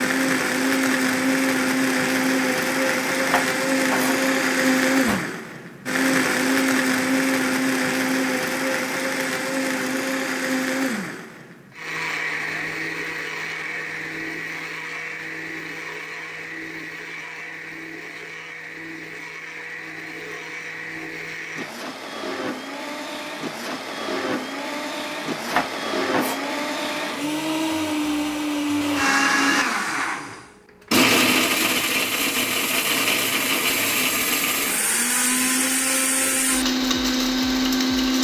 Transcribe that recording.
(no speech)